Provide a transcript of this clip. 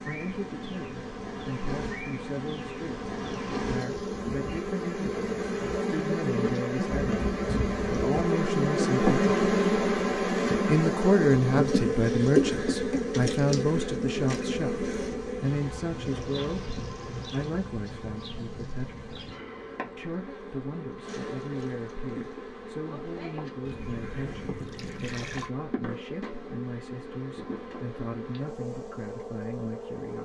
I entered the train and passed through several streets that, with different individuals, stood many in various attitudes, but all motionless and petrified. In the quarter inhabited by the merchants, I found most of the shops shut, and in such as were open, I likewise found people petrified. Sure, the wonders that everywhere appeared so wholly engrossed my attention that I forgot my ship and my sisters and thought of nothing but gratifying my curiosity.